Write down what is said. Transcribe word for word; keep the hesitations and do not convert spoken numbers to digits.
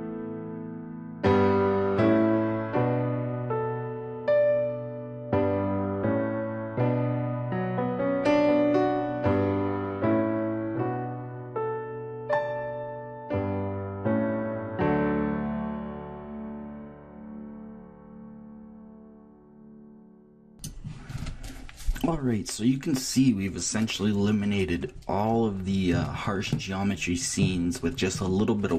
Alright, so you can see we've essentially eliminated all of the uh, harsh geometry scenes with just a little bit of